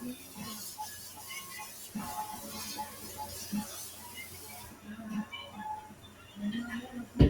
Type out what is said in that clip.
(no speech)